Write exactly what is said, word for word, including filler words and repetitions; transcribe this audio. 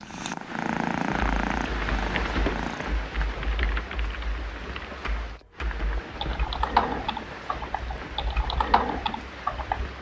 (no speech)